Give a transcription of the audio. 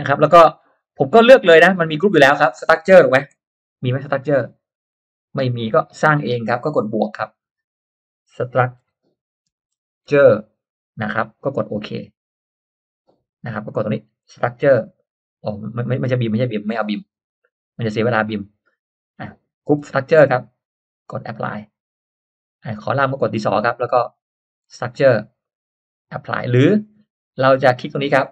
นะครับแล้วก็ผมก็เลือกเลยนะมันมีกรุ๊ปอยู่แล้วครับ structure ถูกไหมมีไหม structure ไม่มีก็สร้างเองครับก็กดบวกครับ structure นะครับก็กดโอเคนะครับก็กดตรงนี้ structure อ๋อไม่ใช่บีมไม่เอาบีมมันจะเสียเวลาบีมกรุ๊ป structure ครับกด apply ขอล่างก็กดที่2ครับแล้วก็ structure apply หรือเราจะคลิกตรงนี้ครับ